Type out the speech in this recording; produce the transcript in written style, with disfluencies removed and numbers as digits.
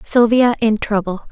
Sylvia in trouble.